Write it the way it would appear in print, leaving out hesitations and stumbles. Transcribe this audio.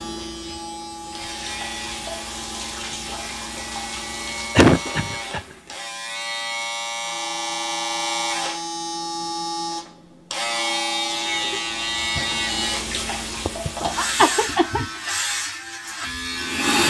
(no speech)